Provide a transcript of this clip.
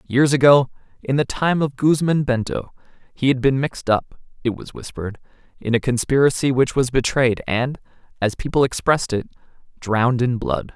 Years ago, in the time of Guzman Bento, he had been mixed up, it was whispered, in a conspiracy which was betrayed and, as people expressed it, drowned in blood.